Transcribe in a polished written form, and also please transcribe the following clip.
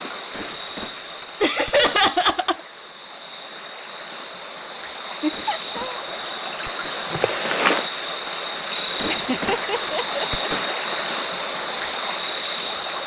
(no speech)